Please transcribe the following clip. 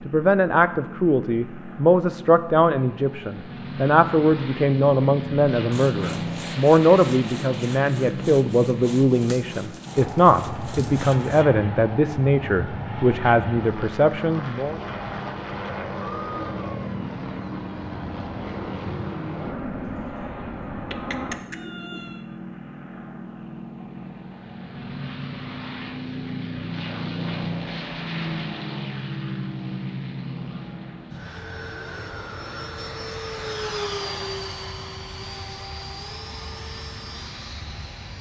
To prevent an act of cruelty, Moses struck down an Egyptian, and afterwards became known amongst men as a murderer, more notably because the man he had killed was of the ruling nation. If not, it becomes evident that this nature, which has neither perception nor